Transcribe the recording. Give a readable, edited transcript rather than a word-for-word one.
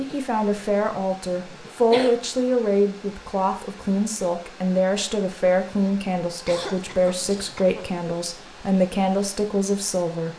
he found a fair altar, full richly arrayed with cloth of clean silk, and there stood a fair clean candlestick, which bare 6 great candles, and the candlestick was of silver.